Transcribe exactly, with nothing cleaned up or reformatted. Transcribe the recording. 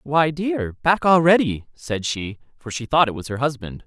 "Why, dear, back already," said she, for she thought it was her husband.